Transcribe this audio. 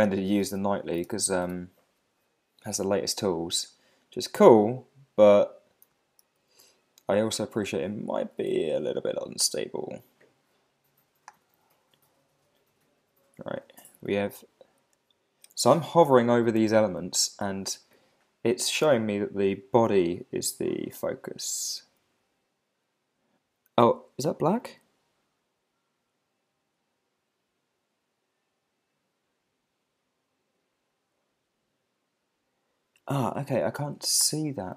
to use the Nightly because it has the latest tools, which is cool, but I also appreciate it might be a little bit unstable. Right, we have, so I'm hovering over these elements and it's showing me that the body is the focus. Oh, is that black? Ah, okay, I can't see that.